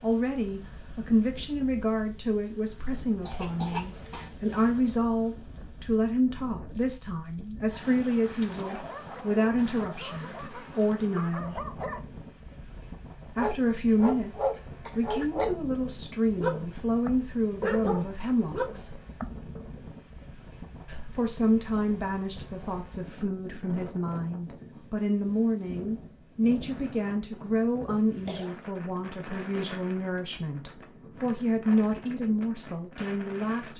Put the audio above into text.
Already a conviction in regard to it was pressing upon me, and I resolved to let him talk, this time, as freely as he would, without interruption or denial. After a few minutes we came to a little stream flowing through a grove of hemlocks. For some time banished the thoughts of food from his mind, but in the morning Nature began to grow uneasy for want of her usual nourishment, for he had not eaten a morsel during the last